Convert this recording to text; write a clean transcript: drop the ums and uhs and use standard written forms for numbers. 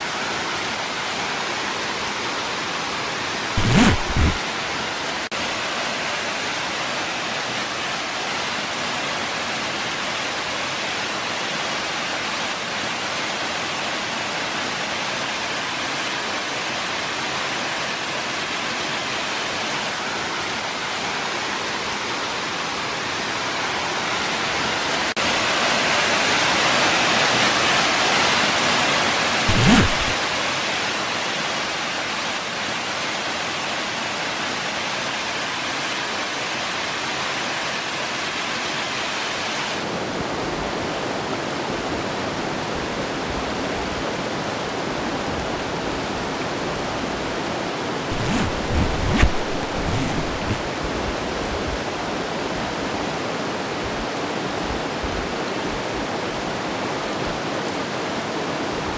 (no speech)